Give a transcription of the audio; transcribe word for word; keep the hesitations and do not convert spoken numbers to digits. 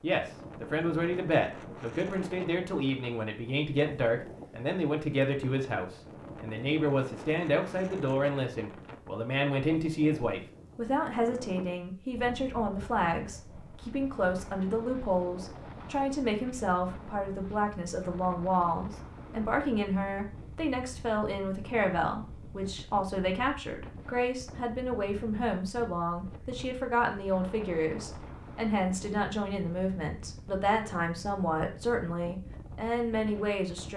Yes, the friend was ready to bet, so Gudrun stayed there till evening when it began to get dark, and then they went together to his house. And the neighbor was to stand outside the door and listen, while the man went in to see his wife. Without hesitating, he ventured on the flags, keeping close under the loopholes, trying to make himself part of the blackness of the long walls. Embarking in her, they next fell in with a caravel, which also they captured. Grace had been away from home so long that she had forgotten the old figures, and hence did not join in the movement. But that time somewhat, certainly, and many ways astray.